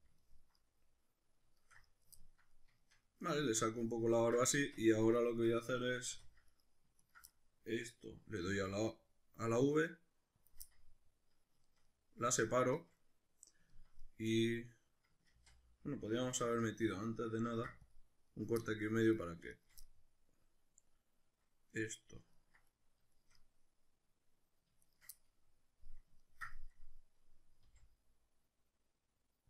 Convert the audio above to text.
Vale, le saco un poco la barba así y ahora lo que voy a hacer es esto. Le doy a la V, la separo y bueno, podríamos haber metido antes de nada un corte aquí en medio para que esto